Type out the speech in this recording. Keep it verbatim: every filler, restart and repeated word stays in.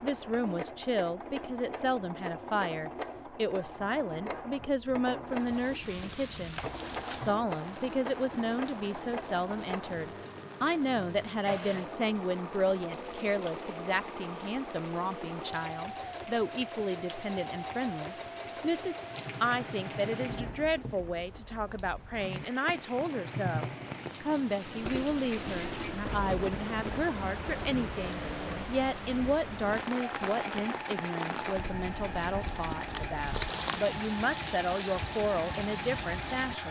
This room was chill because it seldom had a fire. It was silent because remote from the nursery and kitchen. Solemn because it was known to be so seldom entered. I know that had I been a sanguine, brilliant, careless, exacting, handsome, romping child, though equally dependent and friendless, Missus I think that it is a dreadful way to talk about praying, and I told her so. Come, Bessie, we will leave her. I wouldn't have her heart for anything. Yet in what darkness, what dense ignorance was the mental battle fought about? But you must settle your quarrel in a different fashion.